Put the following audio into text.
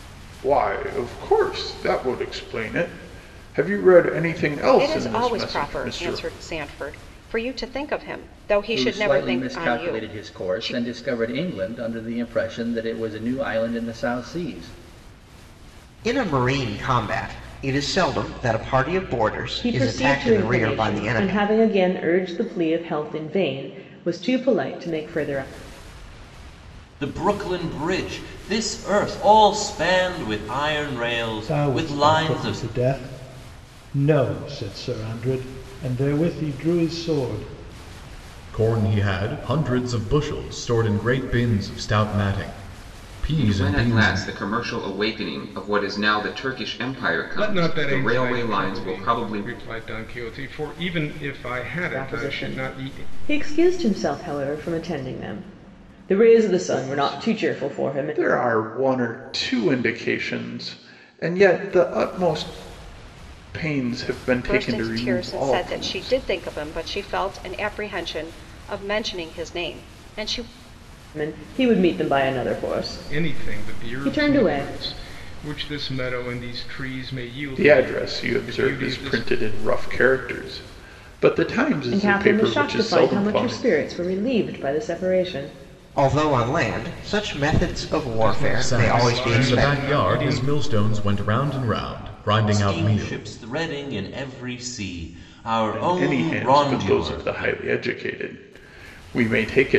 Why, of course, that would explain it. Have you read anything else in this message, Mr.? It is always proper, answered Sandford, for you to think of him, though he should never think on you. Slightly miscalculated his course and discovered England under the impression that it was a new island in the South Seas. In a marine combat, it is seldom that a party of boarders is attacked in the rear by the enemy. And having again urged the plea of health in vain, was too polite to make further effort. The Brooklyn Bridge, this earth all spanned with iron rails, with lines of... to death? No, said Sir Andred, and therewith he drew his sword. Corn he had, hundreds of bushels, stored in great bins of stout matting. Peas and beans. When at last the commercial awakening of what is now the Turkish Empire comes, the railway lines will probably... replied Don Quixote, for even if I had it, I should not eat it. He excused himself, however, from attending them. The rays of the sun were not too cheerful for him. There are 1 or 2 indications, and yet the utmost pains have been taken to remove all said that she did think of him, but she felt an apprehension of mentioning his name, and he would meet them by another course. Anything but the he turned away. Which this meadow and these trees may yield. The address, you observed, is printed in rough characters, but the Times is a paper which is seldom how much her spirits were relieved by the separation. Although on land, such methods of warfare may always be expected. In the backyard, his millstones went round and round, grinding out meal. Steamships threading in every sea, our own any hands but those of the highly educated. We may take it